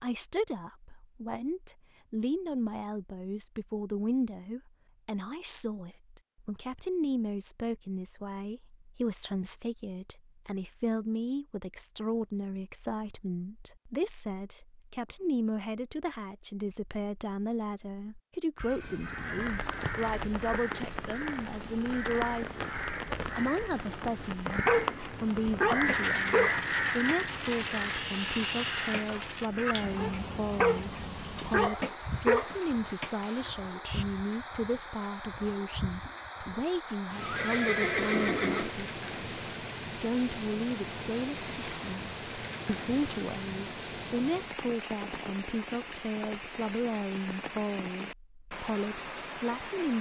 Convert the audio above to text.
I stood up, went, leaned on my elbows before the window, and I saw it. When Captain Nemo spoke in this way, he was transfigured, and he filled me with extraordinary excitement. This said, Captain Nemo headed to the hatch and disappeared down the ladder. "Could you quote them to me, so I can double-check them as the need arises?" Among other specimens from these incubators, Gwynions brought up some peacock-tailed, flabellarian corals, which, flattened into stylish shapes and unique to this part of the ocean, waking up under the sunny gases, is going to relieve its daily existence. These waterways, Gwynions brought up some peacock-tailed, flabellarian coral, polyps, flattened into